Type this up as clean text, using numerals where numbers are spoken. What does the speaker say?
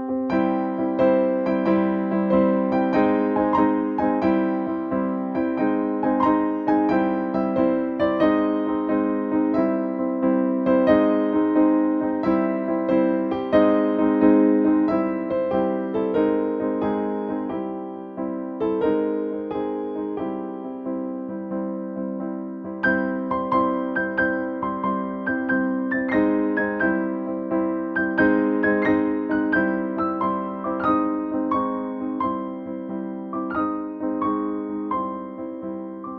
(no speech)